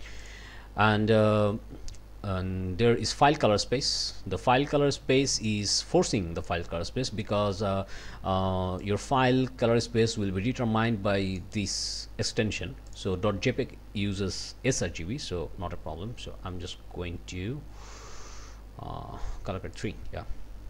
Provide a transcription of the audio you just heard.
and there is file color space. The file color space is forcing the file color space because your file color space will be determined by this extension. So .jpg uses sRGB, so not a problem. So I'm just going to color grade 3. Yeah.